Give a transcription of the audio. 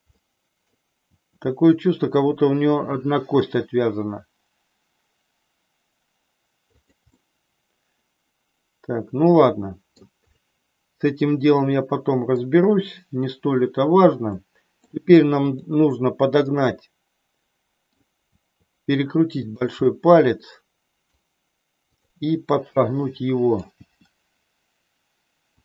Такое чувство, как будто у него одна кость отвязана. Так, ну ладно. С этим делом я потом разберусь. Не столь это важно. Теперь нам нужно подогнать, перекрутить большой палец и подсогнуть его.